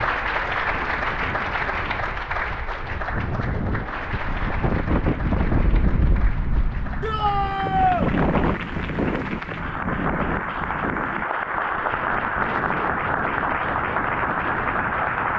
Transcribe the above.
(no speech)